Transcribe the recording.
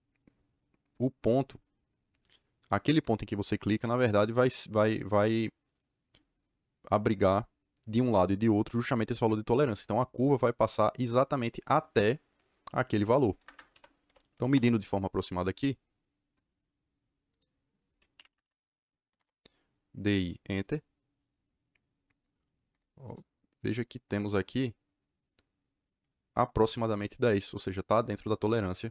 o ponto, aquele ponto em que você clica, na verdade, vai abrigar de um lado e de outro justamente esse valor de tolerância. Então, a curva vai passar exatamente até aquele valor. Então, medindo de forma aproximada aqui, DI, Enter. Veja que temos aqui aproximadamente 10, ou seja, está dentro da tolerância